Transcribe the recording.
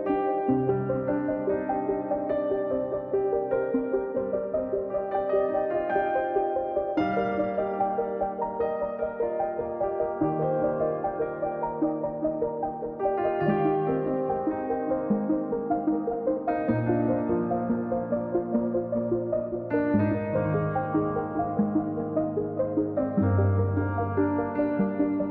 (no speech)